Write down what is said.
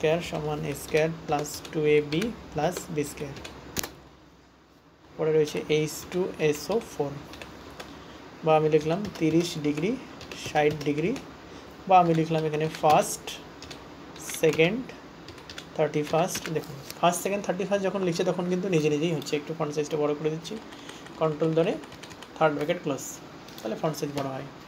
Square समान ए square plus 2ab plus B square परे रयेछे H2SO4 बा आमि लिखलाम 30 डिग्री 60 डिग्री बा आमि लिखलाम एखाने फार्स्ट सेकेंड 31st देखो फार्स्ट सेकेंड 31st जखन लिखছে তখন কিন্তু নিজে নিজেই হচ্ছে একটু ফন্ট সাইজটা বড় করে দিচ্ছি কন্ট্রোল ধরে থার্ড ব্র্যাকেট ক্লোজ তাহলে ফন্ট সাইজ বড় হয়।